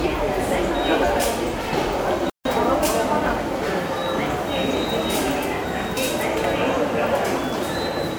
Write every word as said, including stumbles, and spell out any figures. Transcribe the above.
(no speech)